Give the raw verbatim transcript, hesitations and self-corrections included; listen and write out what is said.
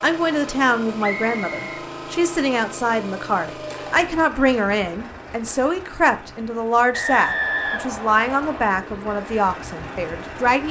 I'm going to the town with my grandmother. She is sitting outside in the cart. I cannot bring her in." And so he crept into the large sack which was lying on the back of one of the oxen, dragging